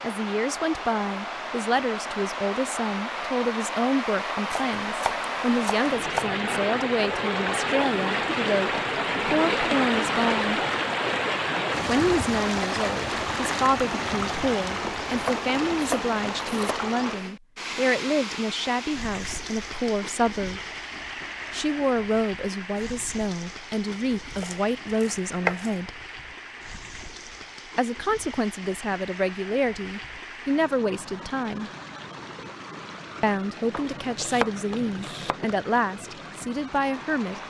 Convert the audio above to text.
As the years went by, his letters to his oldest son told of his own work and plans. When his youngest son sailed away to live in Australia, he wrote, "Poor Corn is gone." When he was 9 years old, his father became poor, and the family was obliged to move to London, where it lived in a shabby house in a poor suburb. She wore a robe as white as snow and a wreath of white roses on her head. As a consequence of this habit of regularity, he never wasted time. Bound, hoping to catch sight of Zeline, and at last, seated by a hermit